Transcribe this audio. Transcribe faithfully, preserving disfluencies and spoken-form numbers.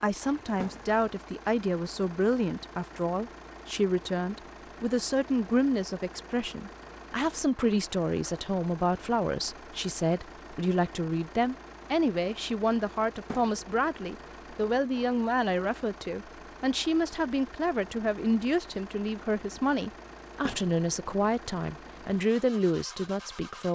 "I sometimes doubt if the idea was so brilliant, after all," she returned, with a certain grimness of expression. "I have some pretty stories at home about flowers," she said. "Would you like to read them?" Anyway, she won the heart of Thomas Bradley, the wealthy young man I referred to, and she must have been clever to have induced him to leave her his money. Afternoon is a quiet time, and Ruth and Louis did not speak for a